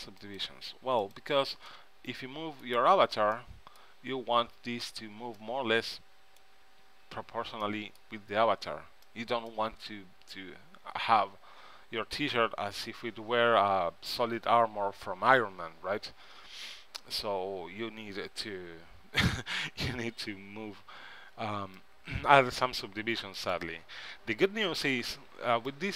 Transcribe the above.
subdivisions? Well, because if you move your avatar, you want this to move more or less proportionally with the avatar. You don't want to have your t-shirt as if it were a solid armor from Iron Man, right? So you need to you need to move add some subdivisions. Sadly, the good news is with this